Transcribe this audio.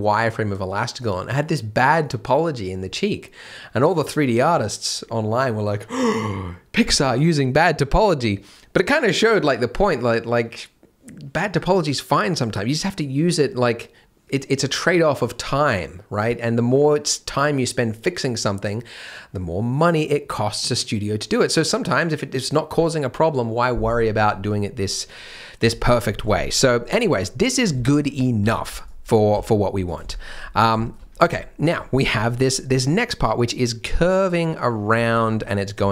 wireframe of Elastigirl, and it had this bad topology in the cheek. And all the 3D artists online were like, oh, Pixar using bad topology. But it kind of showed like the point, like bad topology is fine sometimes. You just have to use it like, it's a trade-off of time, right? And the more time you spend fixing something, the more money it costs a studio to do it. So sometimes if it's not causing a problem, why worry about doing it this perfect way? So anyways, this is good enough for what we want. Okay, now we have this next part, which is curving around, and it's going